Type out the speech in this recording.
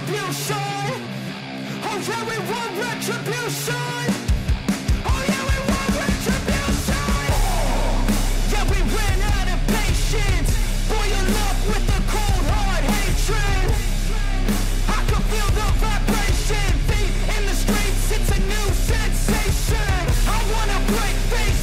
(no speech)